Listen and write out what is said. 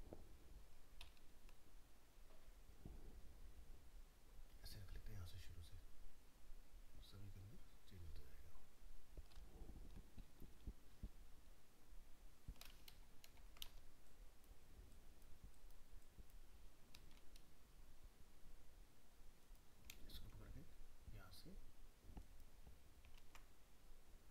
ऐसे रख लेते हैं यहाँ से शुरू से, सभी के अंदर चेंज होता जाएगा। इसको पकड़ के यहाँ से